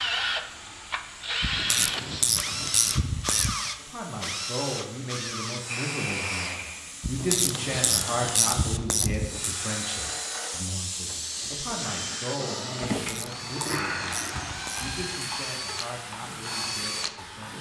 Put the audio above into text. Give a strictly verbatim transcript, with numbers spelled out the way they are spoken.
On my soul, you made me the most miserable of men. You disenchant my heart not to lose dead to friendship. Upon my soul, you made me the most miserable of men. You disenchant my heart not to lose dead to friendship.